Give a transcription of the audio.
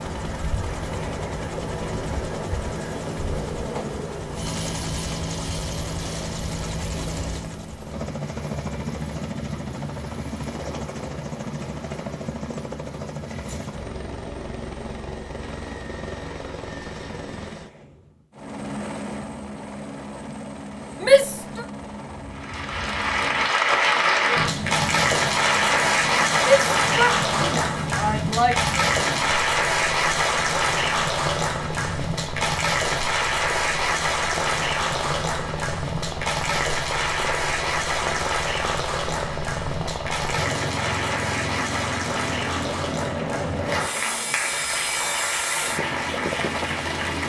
(no speech)